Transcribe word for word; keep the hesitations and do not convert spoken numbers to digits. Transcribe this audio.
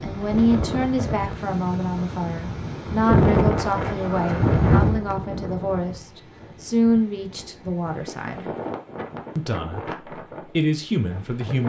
And when he had turned his back for a moment on the fire, Nod wriggled softly away, and hobbling off into the forest, soon reached the water side. Donna, it is human for the human